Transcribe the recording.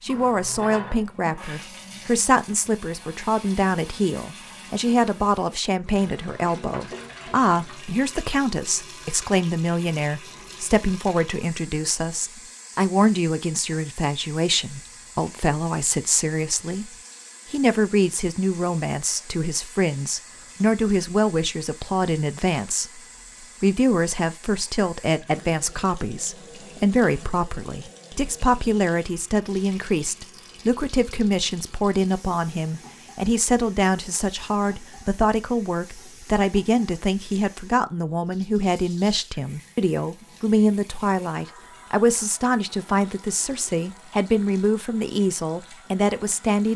She wore a soiled pink wrapper, her satin slippers were trodden down at heel, and she had a bottle of champagne at her elbow. "Ah, here's the Countess," exclaimed the millionaire, stepping forward to introduce us. "I warned you against your infatuation, old fellow," I said seriously. "He never reads his new romance to his friends, nor do his well-wishers applaud in advance. Reviewers have first tilt at advanced copies, and very properly." Dick's popularity steadily increased. Lucrative commissions poured in upon him, and he settled down to such hard, methodical work that I began to think he had forgotten the woman who had enmeshed him. Gloomy in the twilight, I was astonished to find that the Circe had been removed from the easel, and that it was standing